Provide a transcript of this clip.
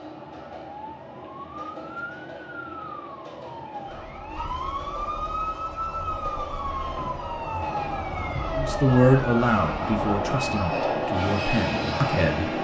Use the word aloud before trusting it to your pen or pad.